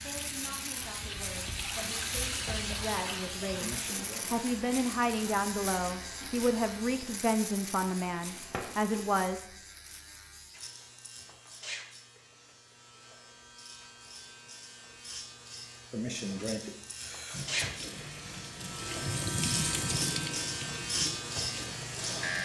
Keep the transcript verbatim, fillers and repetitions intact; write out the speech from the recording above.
Red with rage. Had he been in hiding down below, he would have wreaked vengeance on the man. As it was, permission granted.